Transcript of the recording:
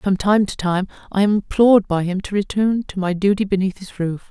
From time to time I am implored by him to return to my duty beneath his roof.